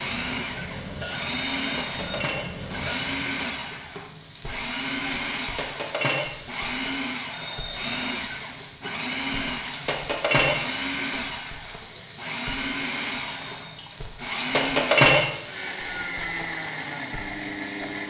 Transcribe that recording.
(no speech)